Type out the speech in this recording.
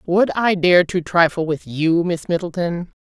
Would I dare to trifle with you, Miss Middleton?